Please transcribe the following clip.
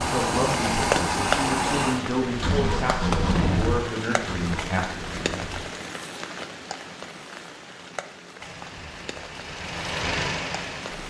Building full capacity for the nursery capacity.